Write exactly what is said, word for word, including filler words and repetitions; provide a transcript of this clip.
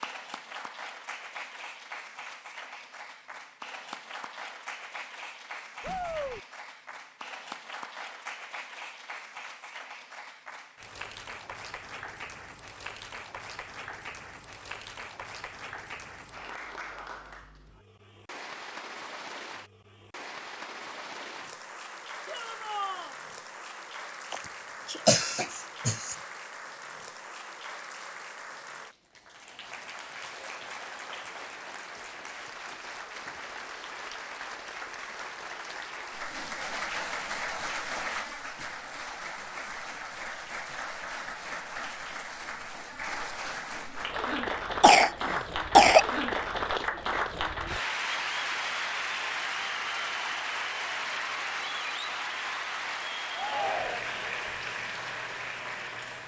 (no speech)